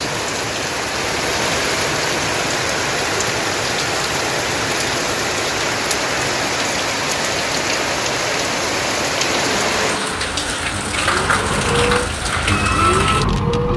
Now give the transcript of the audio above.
(no speech)